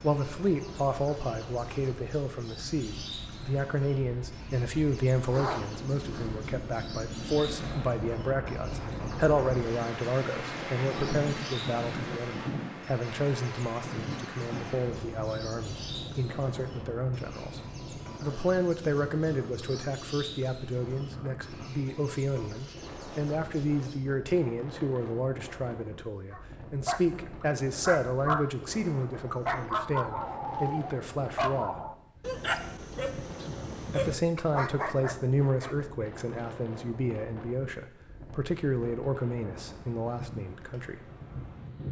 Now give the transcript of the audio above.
While the fleet off Olpide blockaded the hill from the sea, the Acarnanians and a few of the Amphilochians, most of whom were kept back by force by the Ambraciots, had already arrived at Argos, and were preparing to give battle to the enemy, having chosen Demosthenes to command the whole of the allied army, in concert with their own generals. The plan which they recommended was to attack first the Apodogians, next the Ophionians, and after these the Eurytanians, who were the largest tribe in Aetolia, and speak, as is said, a language exceedingly difficult to understand, and eat their flesh raw. At the same time took place the numerous earthquakes in Athens, Euboea, and Boeotia, particularly at Orchomenus, in the last named country.